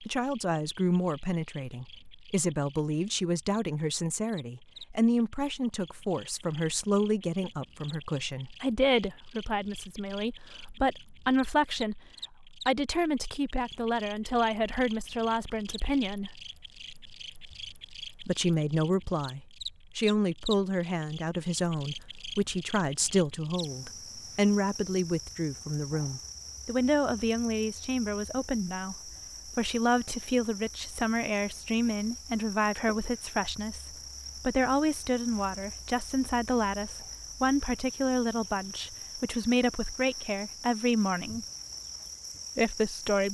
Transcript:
The child's eyes grew more penetrating. Isabel believed she was doubting her sincerity, and the impression took force from her slowly getting up from her cushion. "I did," replied Mrs. Maylie, "but on reflection, I determined to keep back the letter until I had heard Mr. Losburn's opinion." But she made no reply. She only pulled her hand out of his own, which he tried still to hold, and rapidly withdrew from the room. The window of the young lady's chamber was opened now, for she loved to feel the rich summer air stream in and revive her with its freshness. But there always stood in water, just inside the lattice, one particular little bunch, which was made up with great care every morning. If this story